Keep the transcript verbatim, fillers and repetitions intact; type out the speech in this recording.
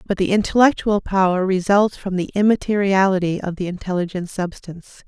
but the intellectual power results from the immateriality of the intelligent substance.